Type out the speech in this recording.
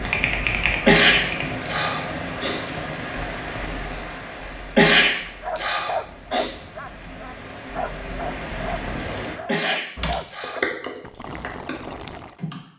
(no speech)